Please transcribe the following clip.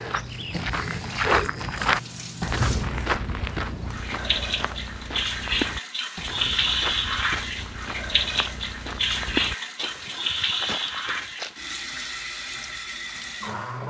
(no speech)